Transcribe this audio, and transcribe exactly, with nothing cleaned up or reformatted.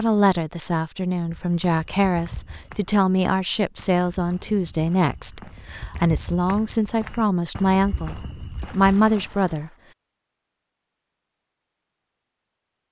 a letter this afternoon from Jack Harris to tell me our ship sails on Tuesday next, and it's long since I promised my uncle, my mother's brother,